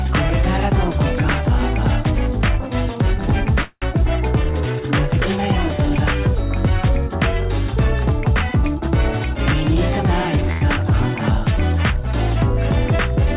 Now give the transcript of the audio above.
(no speech)